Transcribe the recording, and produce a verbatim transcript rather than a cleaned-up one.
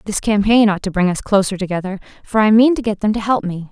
This campaign ought to bring us closer together, for I mean to get them to help me.